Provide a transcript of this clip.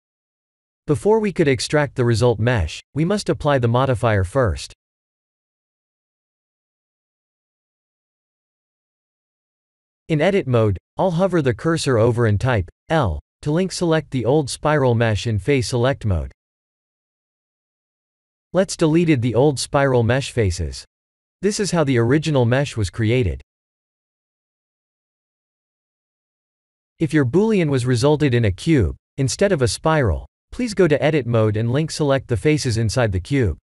Before we could extract the result mesh, we must apply the modifier first. In edit mode, I'll hover the cursor over and type L to link select the old spiral mesh in face select mode. Let's delete the old spiral mesh faces. This is how the original mesh was created. If your Boolean was resulted in a cube, instead of a spiral, please go to edit mode and link select the faces inside the cube.